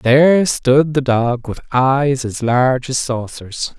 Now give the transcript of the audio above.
There stood the dog with eyes as large as saucers.